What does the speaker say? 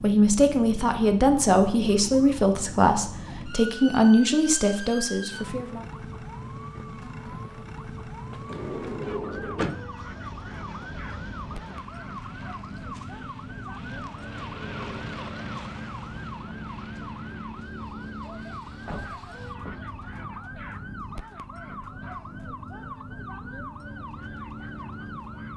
When he mistakenly thought he had done so, he hastily refilled his glass, taking unusually stiff doses for fear of not...